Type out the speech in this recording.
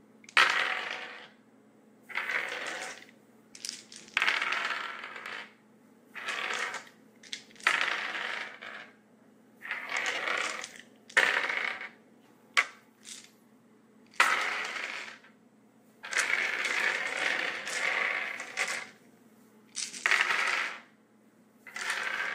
(no speech)